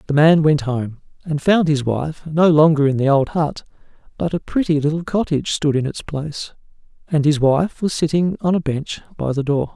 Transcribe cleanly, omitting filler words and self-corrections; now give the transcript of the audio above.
The man went home, and found his wife no longer in the old hut, but a pretty little cottage stood in its place, and his wife was sitting on a bench by the door.